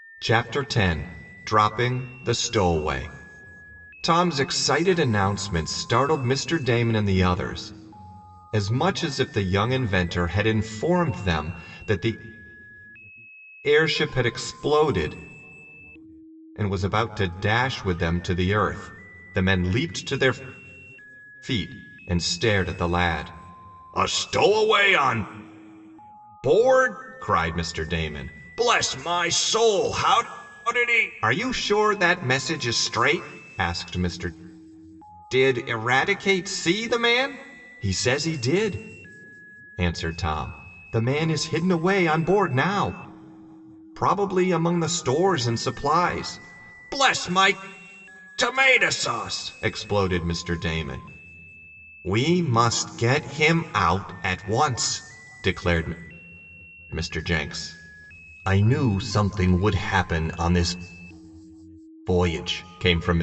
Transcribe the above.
Chapter 10. Dropping the Stowaway. Tom's excited announcement startled Mr. Damon and the others, as much as if the young inventor had informed them that the airship had exploded and was about to dash with them to the earth. The men leaped to their feet and stared at the lad. "A stowaway on board?" cried Mr. Damon. "Bless my soul, how did he—" "Are you sure that message is straight?" asked Mr. "Did Eradicate see the man?" "He says he did," answered Tom. "The man is hidden away on board now, probably among the stores and supplies." "Bless my tomato sauce!" exploded Mr. Damon. "We must get him out at once," declared Mr. Jenks. "I knew something would happen on this voyage," came from